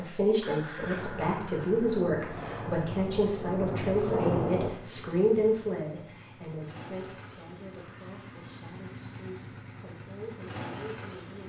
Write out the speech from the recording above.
Finished and slipped back to view his work, but catching sight of Trent's bayonet, screamed and fled. And as Trent staggered across the shattered street, composed and away from the little